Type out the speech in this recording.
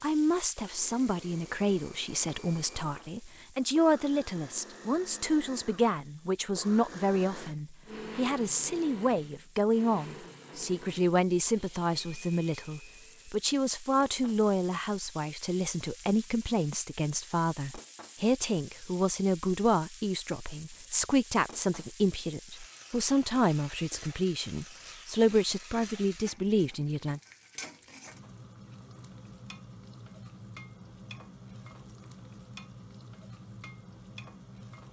"I must have somebody in a cradle," she said almost tartly, "and you're the littlest." Once Tootles began, which was not very often, he had a silly way of going on. Secretly Wendy sympathized with him a little, but she was far too loyal a housewife to listen to any complaints against father. Here Tink, who was in her boudoir eavesdropping, squeaked out something impudent. For some time after its completion, Slowbridge had privately disbelieved in the Atlantic.